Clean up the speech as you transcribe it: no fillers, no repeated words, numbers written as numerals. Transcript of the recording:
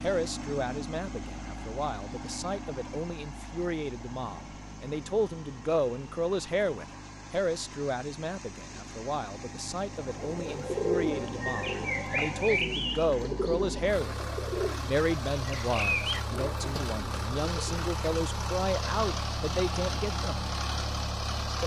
Harris drew out his map again after a while, but the sight of it only infuriated the mob, and they told him to go and curl his hair with it. Harris drew out his map again after a while, but the sight of it only infuriated the mob, and they told him to go and curl his hair with it. Married men have wives who don't seem to want them. Young single fellows cry out that they can't get them.